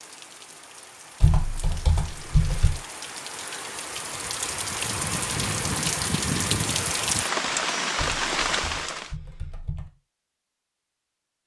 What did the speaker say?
(no speech)